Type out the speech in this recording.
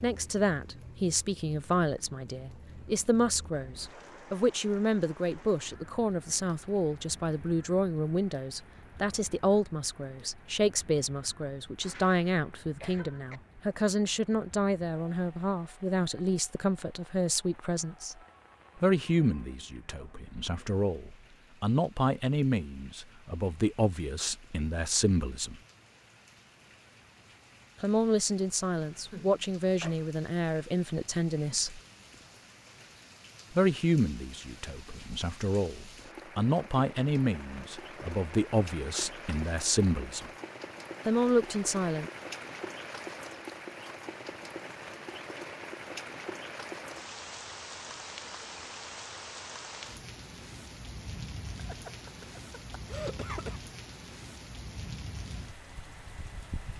Next to that, he is speaking of violets, my dear, is the musk rose, of which you remember the great bush at the corner of the south wall just by the blue drawing-room windows. That is the old musk rose, Shakespeare's musk rose, which is dying out through the kingdom now. Her cousin should not die there on her behalf without at least the comfort of her sweet presence. Very human, these utopians, after all, and not by any means above the obvious in their symbolism. Clement listened in silence, watching Virginie with an air of infinite tenderness. Very human, these utopians, after all, and not by any means above the obvious in their symbolism. Clement looked in silence.